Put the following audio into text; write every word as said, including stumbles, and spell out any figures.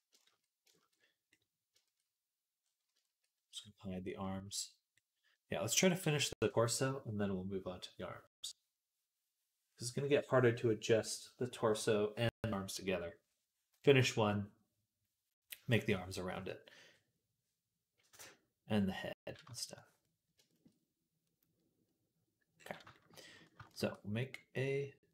Just gonna hide the arms. Yeah, let's try to finish the torso and then we'll move on to the arms. It's going to get harder to adjust the torso and arms together. Finish one, make the arms around it, and the head and stuff. Okay, so we'll make a